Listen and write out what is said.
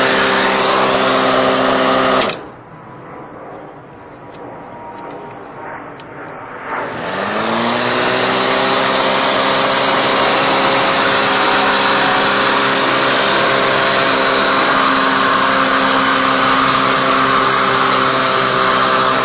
(no speech)